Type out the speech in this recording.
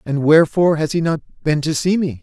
And wherefore has he not been to see me?